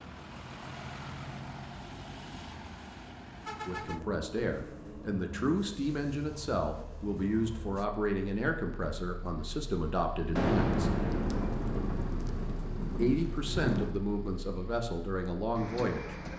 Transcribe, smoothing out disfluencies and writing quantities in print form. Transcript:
with compressed air, and the true steam engine itself will be used for operating an air compressor on the system adopted in Venice. 80% of the movements of a vessel during a long voyage